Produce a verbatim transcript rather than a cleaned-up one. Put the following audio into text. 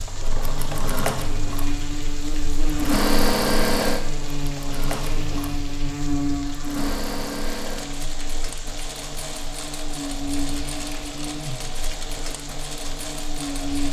(no speech)